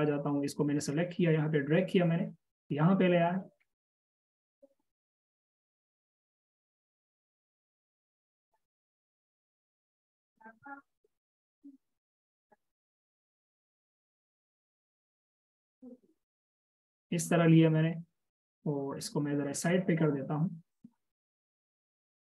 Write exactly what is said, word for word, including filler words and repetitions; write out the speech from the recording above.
जाता हूँ, इसको मैंने सेलेक्ट किया, यहाँ पे ड्रैग किया मैंने, यहाँ पे ले आया, इस तरह लिया मैंने, और इसको मैं जरा साइड पे कर देता हूँ।